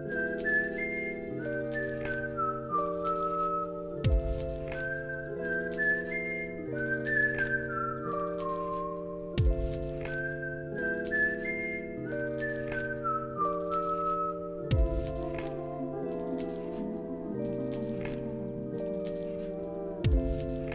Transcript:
(no speech)